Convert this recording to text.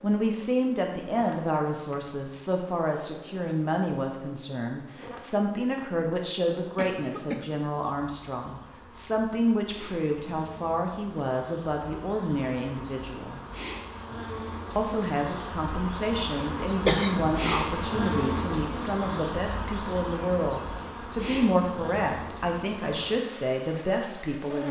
When we seemed at the end of our resources so far as securing money was concerned, something occurred which showed the greatness of General Armstrong, something which proved how far he was above the ordinary individual. It also has its compensations in giving one an opportunity to meet some of the best people in the world. To be more correct, I think I should say the best people in